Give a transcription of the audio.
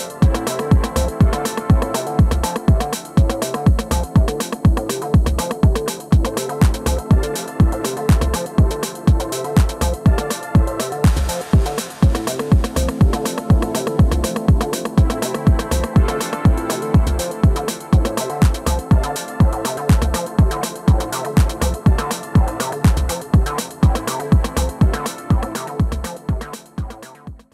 (no speech)